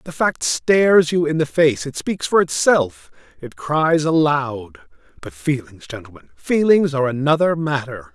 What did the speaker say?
The fact stares you in the face. It speaks for itself. It cries aloud. But feelings, gentlemen, feelings are another matter.